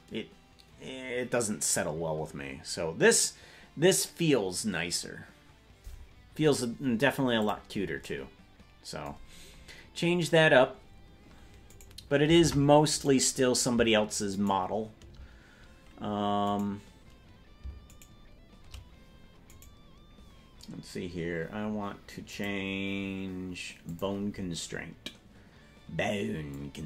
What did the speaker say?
it doesn't settle well with me. So this feels nicer. Feels definitely a lot cuter too. So change that up. But it is mostly still somebody else's model. Let's see here. I want to change bone constraint. Bone constraint.